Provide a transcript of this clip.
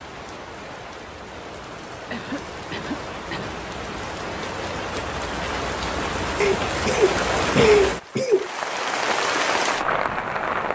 (no speech)